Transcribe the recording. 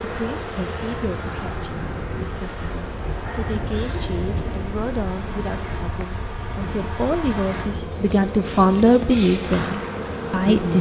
The priest was eager to catch him, if possible, so they gave chase and rode on without stopping until all the horses began to founder beneath them.